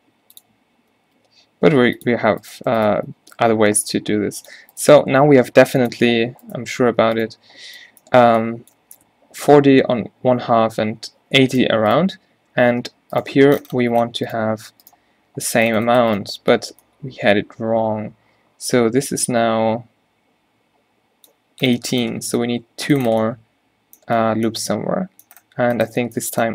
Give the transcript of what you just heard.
But we have other ways to do this. So now we have definitely, I'm sure about it, 40 on one half and 80 around, and up here we want to have the same amount, but we had it wrong. So this is now 18, so we need 2 more loops somewhere, and I think this time